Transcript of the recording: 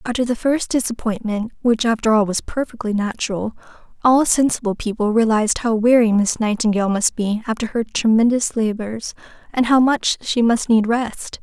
After the first disappointment, which after all was perfectly natural, all sensible people realized how weary Miss Nightingale must be after her tremendous labors, and how much she must need rest.